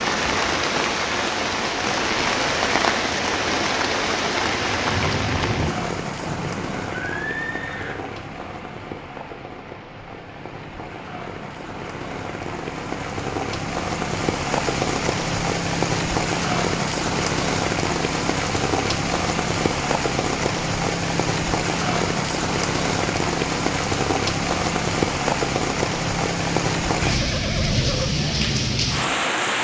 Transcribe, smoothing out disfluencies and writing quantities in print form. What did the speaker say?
(no speech)